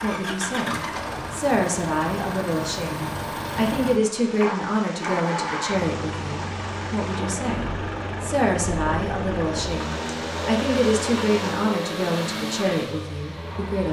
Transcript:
What would you say? Sir, said I, a little ashamed, I think it is too great an honor to go into the chariot with you. What would you say? Sir, said I, a little ashamed, I think it is too great an honor to go into the chariot with you, who great